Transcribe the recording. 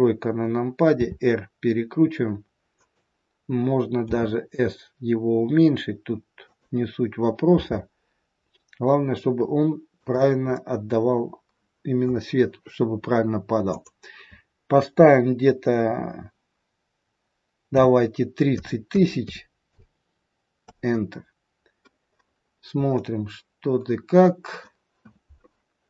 Тройка на нампаде, R перекручиваем. Можно даже S его уменьшить. Тут не суть вопроса. Главное, чтобы он правильно отдавал именно свет, чтобы правильно падал. Поставим где-то, давайте 30 тысяч. Enter. Смотрим, что да как.